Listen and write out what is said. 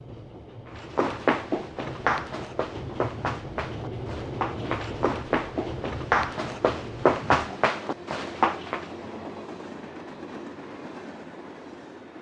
(no speech)